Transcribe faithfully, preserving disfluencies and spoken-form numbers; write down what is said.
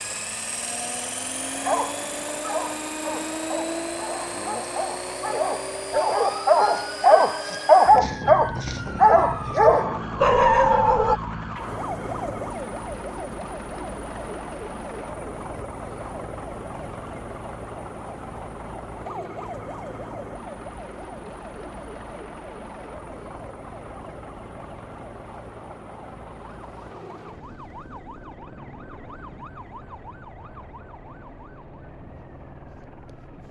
(no speech)